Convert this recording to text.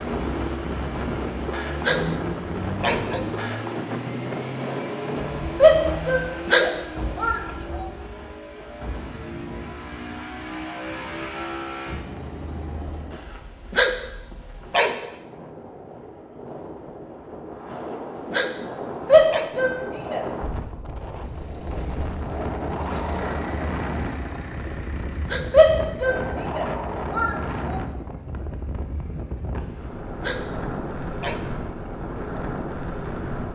(no speech)